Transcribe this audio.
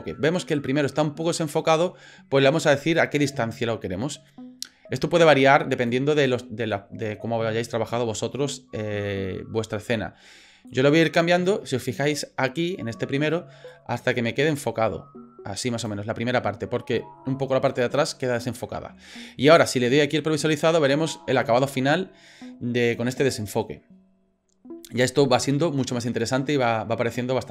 Vemos que el primero está un poco desenfocado, pues le vamos a decir a qué distancia lo queremos. Esto puede variar dependiendo de cómo hayáis trabajado vosotros vuestra escena. Yo lo voy a ir cambiando, si os fijáis aquí, en este primero, hasta que me quede enfocado. Así más o menos, la primera parte, porque un poco la parte de atrás queda desenfocada. Y ahora, si le doy aquí el previsualizado, veremos el acabado final con este desenfoque. Ya esto va siendo mucho más interesante y va pareciendo bastante